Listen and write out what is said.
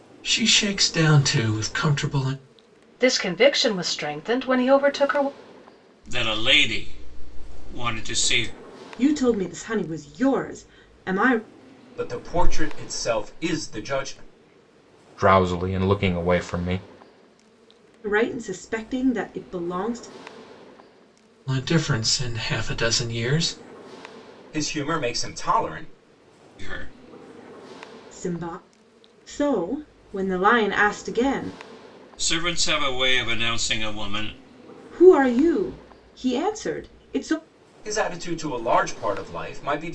She shakes down, too, with comfortable... This conviction was strengthened when he overtook her... That a lady wanted to see her. You told me this honey was yours. Am I... But the portrait itself is the judgment. Drowsily and looking away from me. Right in suspecting that it belongs to... A difference in 6 years. His humor makes him tolerant. Her. Simba. So, when the lion asked again... Servants have a way of announcing a woman. Who are you? He answered, it's a... His attitude to a large part of life might be